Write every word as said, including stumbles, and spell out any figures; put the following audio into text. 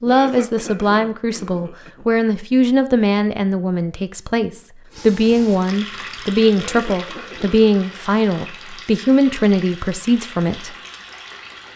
Love is the sublime crucible wherein the fusion of the man and the woman takes place. The being one, the being triple, the being final. The human trinity proceeds from it.